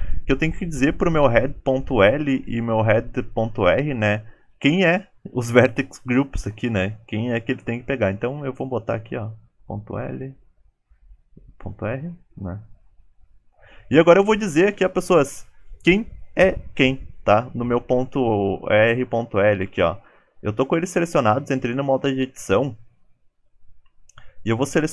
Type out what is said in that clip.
que eu tenho que dizer para o meu head.l e meu head.r, né, quem é os vertex groups aqui, né, quem é que ele tem que pegar. Então eu vou botar aqui, ó, .l, .r, né. E agora eu vou dizer aqui a pessoas quem é quem, tá, no meu .r.l aqui, ó. Eu tô com eles selecionados, entrei no modo de edição e eu vou selecionar